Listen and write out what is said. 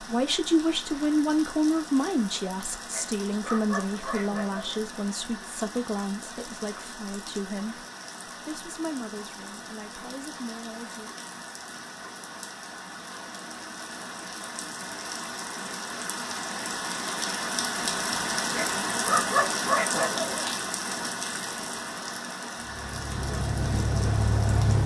Why should you wish to win one corner of mine? She asked, stealing from underneath her long lashes one sweet, subtle glance that was like fire to him. This was my mother's room, and I prize it more than I do.